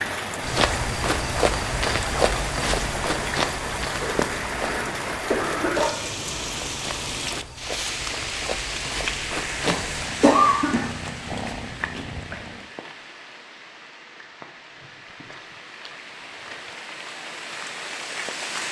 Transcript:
(no speech)